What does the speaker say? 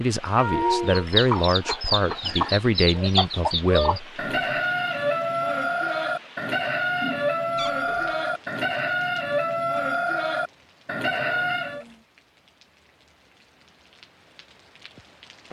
It is obvious that a very large part of the everyday meaning of will